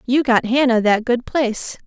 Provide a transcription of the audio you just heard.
You got Hannah that good place.